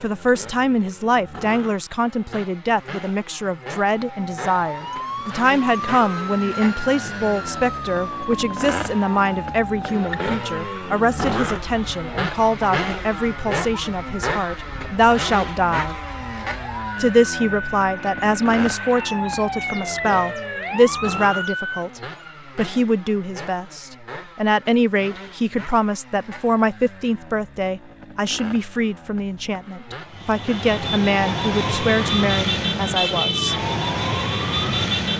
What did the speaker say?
For the first time in his life, Danglars contemplated death with a mixture of dread and desire. The time had come when the implacable spectre which exists in the mind of every human creature arrested his attention and called out with every pulsation of his heart, "Thou shalt die!" To this he replied that as my misfortune resulted from a spell, this was rather difficult, but he would do his best, and at any rate he could promise that before my 15th birthday I should be freed from the enchantment, if I could get a man who would swear to marry me as I was.